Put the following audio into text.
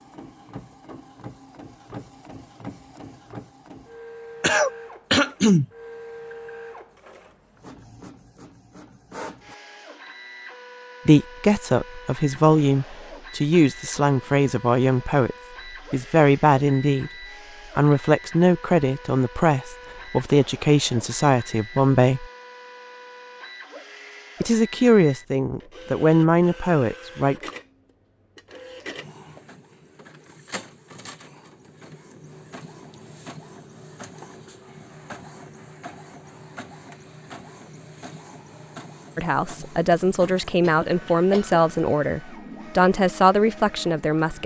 The get-up of his volume, to use the slang phrase of our young poets, is very bad indeed, and reflects no credit on the press of the Education Society of Bombay. It is a curious thing that when minor poets write house, a dozen soldiers came out and formed themselves in order. Dantes saw the reflection of their muskets